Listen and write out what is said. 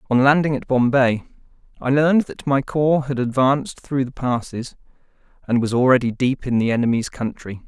On landing at Bombay, I learned that my corps had advanced through the passes and was already deep in the enemy's country.